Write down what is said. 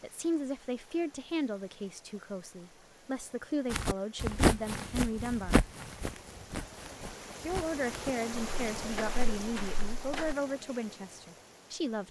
It seems as if they feared to handle the case too closely, lest the clue they followed should lead them to Henry Dunbar. You'll order a carriage and pair to be got ready immediately. We'll drive over to Winchester. She loved